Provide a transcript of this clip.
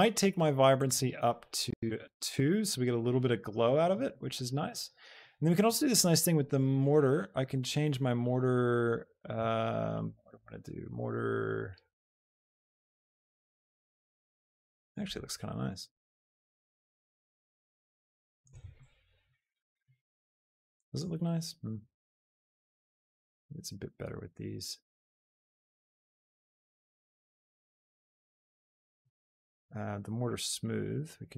might take my vibrancy up to 2, so we get a little bit of glow out of it, which is nice. And then we can also do this nice thing with the mortar. I can change my mortar. What do I want to do? Mortar. Actually looks kind of nice. Does it look nice? It's a bit better with these. The mortar smooth, we can